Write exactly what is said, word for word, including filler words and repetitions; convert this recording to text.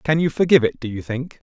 Can you forgive it, do you think?